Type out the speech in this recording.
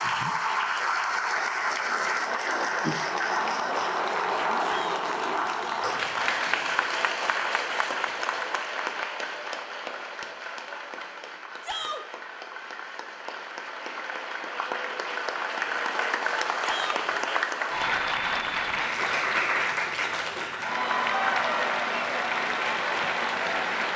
(no speech)